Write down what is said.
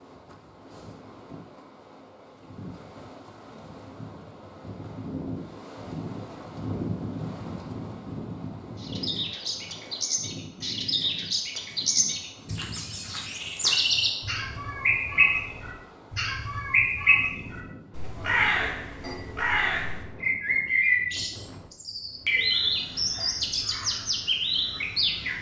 (no speech)